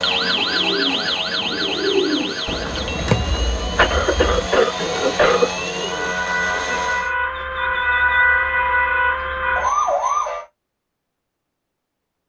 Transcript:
(no speech)